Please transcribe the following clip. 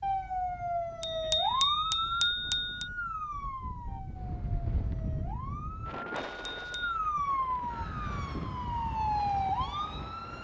(no speech)